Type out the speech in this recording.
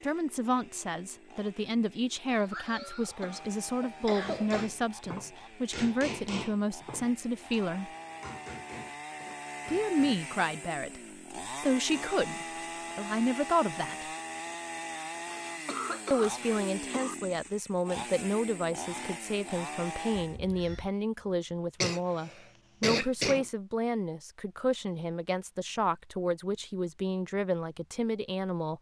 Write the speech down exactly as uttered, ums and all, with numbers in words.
German savant says that at the end of each hair of a cat's whiskers is a sort of bulb of nervous substance, which converts it into a most sensitive feeler. "Dear me," cried Barrett. "So she could. Well, I never thought of that." He was feeling intensely at this moment that no devices could save him from pain in the impending collision with Romola. No persuasive blandness could cushion him against the shock towards which he was being driven like a timid animal